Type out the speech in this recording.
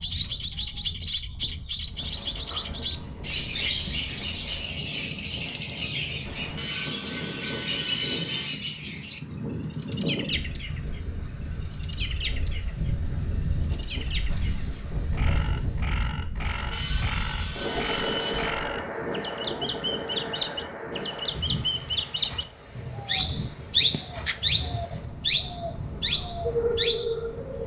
(no speech)